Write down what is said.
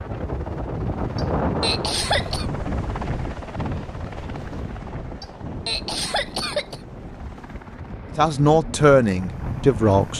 It has no turning, of rocks.